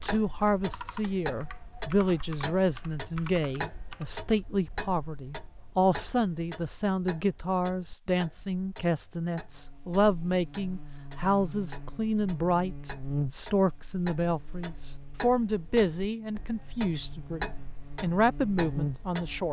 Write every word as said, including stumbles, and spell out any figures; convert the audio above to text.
Two harvests a year, village is resonant and gay, a stately poverty. All Sunday the sound of guitars, dancing, castanets, love making, houses clean and bright, storks in the belfries, formed a busy and confused group, in rapid movement on the shore.